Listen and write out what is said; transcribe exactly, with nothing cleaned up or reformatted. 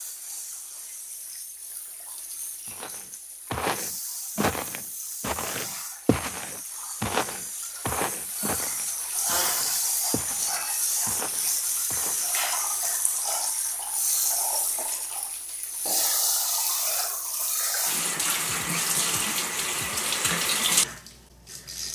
(no speech)